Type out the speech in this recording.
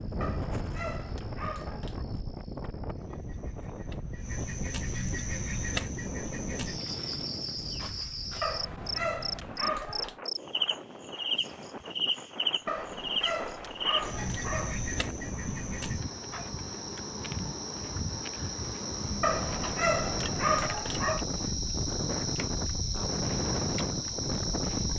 (no speech)